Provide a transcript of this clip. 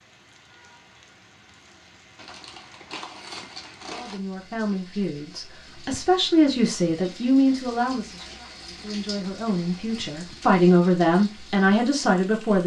In your family feuds, especially as you say that you mean to allow Mrs. Charlton to enjoy her own in future, fighting over them, and I had decided before